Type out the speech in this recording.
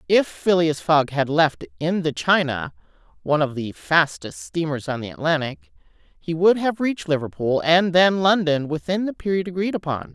If Phileas Fogg had left in the China, one of the fastest steamers on the Atlantic, he would have reached Liverpool and then London within the period agreed upon.